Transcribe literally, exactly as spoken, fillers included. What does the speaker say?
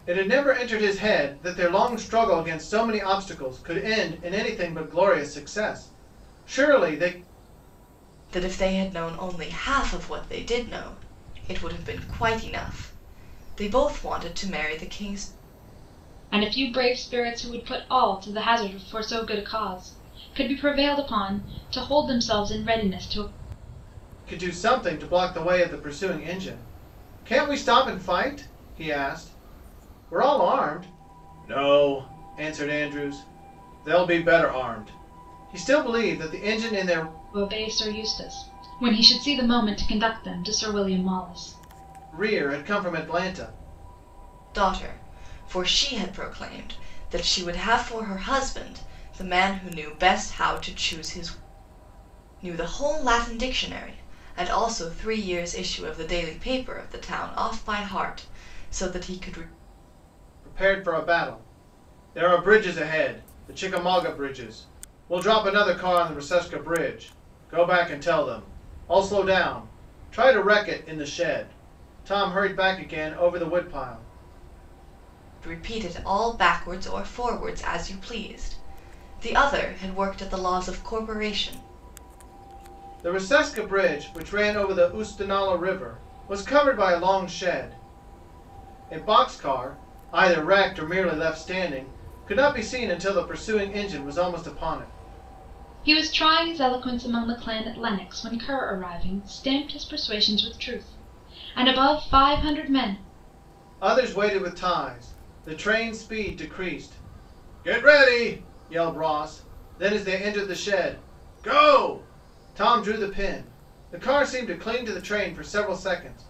It had never entered his head that their long struggle against so many obstacles could end in anything but glorious success. Surely they... That if they had known only half of what they did know, it would have been quite enough. They both wanted to marry the king's... And a few brave spirits who would put all to the hazard for so good a cause could be prevailed upon to hold themselves in readiness to... Could do something to block the way of the pursuing engine. Can't we stop and fight? He asked. We're all armed. No, answered Andrews. They'll be better armed. He still believed that the engine in their... will obey Sir Eustace, when he should see the moment to conduct them to Sir William Wallace. Rear had come from Atlanta. Daughter, for she had proclaimed that she would have for her husband the man who knew best how to choose his... knew the whole Latin dictionary, and also three years' issue of the daily paper of the town off by heart, so that he could... Re prepared for a battle. There are bridges ahead, the Chickamauga bridges. We'll drop another car on the Reseca Bridge. Go back and tell them. I'll slow down. Try to wreck it in the shed. Tom hurried back again over the woodpile. Repeat it all backwards or forwards as you pleased. The other had worked at the laws of corporation. The Reseca Bridge, which ran over the Oostenaula River, was covered by a long shed. A boxcar, either wrecked or merely left standing, could not be seen until the pursuing engine was almost upon it. He was trying his eloquence among the clan at Lennox when Kerr, arriving, stamped his persuasions with truth, and above five hundred men. Others waited with ties. The train's speed decreased. "Get ready!" yelled Ross. Then as they entered the shed, "Go!" Tom drew the pin. The car seemed to cling to the train for several seconds,